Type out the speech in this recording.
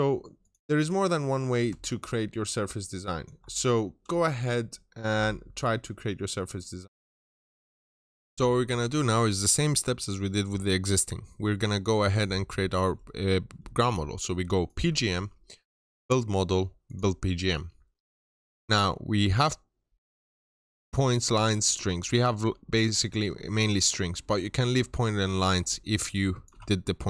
So there is more than one way to create your surface design. So go ahead and try to create your surface design. So what we're gonna do now is the same steps as we did with the existing. We're gonna go ahead and create our ground model. So we go PGM, build model, build PGM. Now we have points, lines, strings. We have basically mainly strings, but you can leave point and lines if you did the point.